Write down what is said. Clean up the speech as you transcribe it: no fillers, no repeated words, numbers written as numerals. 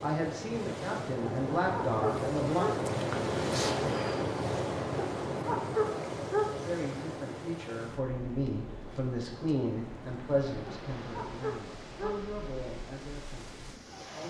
I had seen the captain and Black Dog and the Black Dog. Very different creature, according to me, from this clean and pleasant temperate man. Vulnerable as a